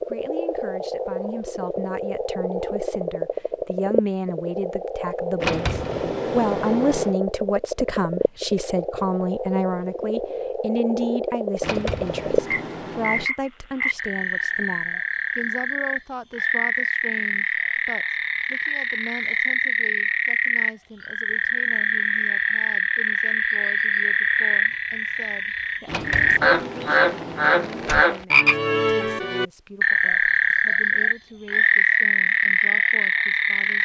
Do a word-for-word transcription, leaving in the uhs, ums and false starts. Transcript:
Greatly encouraged at finding himself not yet turned into a cinder, the young man awaited the attack of the bulls. "Well, I'm listening to what's to come," she said calmly and ironically, "and indeed I listen with interest, for I should like to understand what's the matter." Genzaburô thought this rather strange, but, looking at the man attentively, recognized him as a retainer whom he had had in his employ the year before, and said, "The this beautiful earth, has been able to raise this stone and draw forth his father's